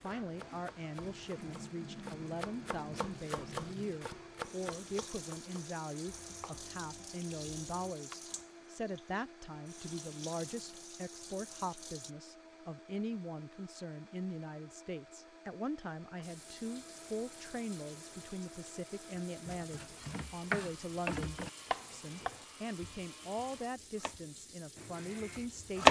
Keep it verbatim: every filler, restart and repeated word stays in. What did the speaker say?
Finally, our annual shipments reached eleven thousand bales a year, or the equivalent in value of half a million dollars, said at that time to be the largest export hop business of any one concern in the United States. At one time, I had two full trainloads between the Pacific and the Atlantic on their way to London, and we came all that distance in a funny-looking station